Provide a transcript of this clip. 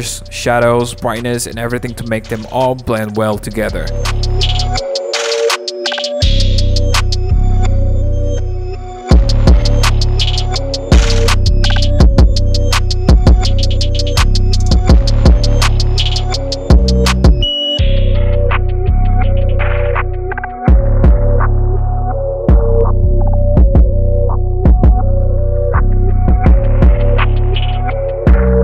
shadows, brightness, and everything to make them all blend well together.